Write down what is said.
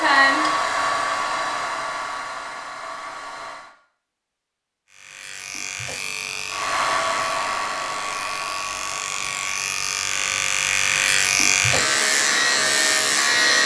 (no speech)